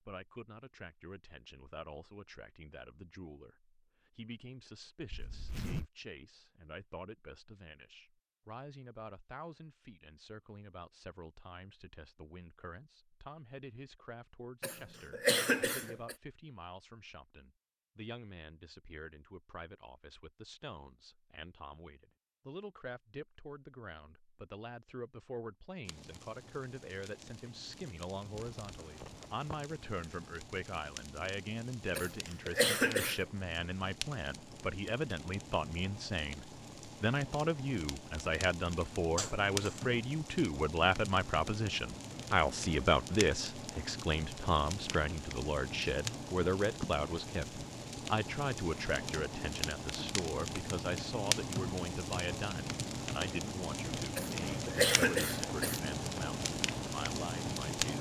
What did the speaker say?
But I could not attract your attention without also attracting that of the jeweler. He became suspicious, gave chase, and I thought it best to vanish. Rising about 1,000 feet and circling about several times to test the wind currents, Tom headed his craft towards Chester, a city about 50 miles from Shopton. The young man disappeared into a private office with the stones, and Tom waited. The little craft dipped toward the ground, but the lad threw up the forward planes and caught a current of air that sent him skimming along horizontally. On my return from Earthquake Island, I again endeavored to interest the airship man in my plan, but he evidently thought me insane. Then I thought of you, as I had done before, but I was afraid you too would laugh at my proposition. "I'll see about this," exclaimed Tom, striding to the large shed, where the Red Cloud was kept. "I tried to attract your attention at the store because I saw that you were going to buy a diamond, and I didn't want you to discover the secret of Phantom Mountain. I lied to my